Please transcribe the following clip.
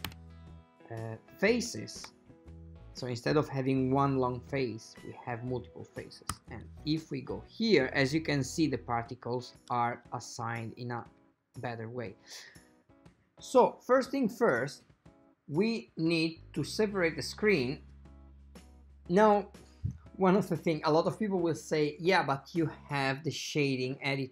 faces. So instead of having one long face, we have multiple faces. And if we go here, as you can see, the particles are assigned in a better way. So first thing first, we need to separate the screen. Now, one of the things, a lot of people will say, yeah, but you have the shading editor